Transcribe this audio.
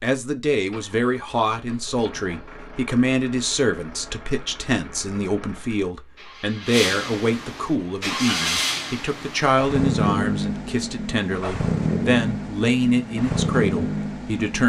As the day was very hot and sultry, he commanded his servants to pitch tents in the open field, and there await the cool of the evening. He took the child in his arms and kissed it tenderly. Then, laying it in its cradle, he determined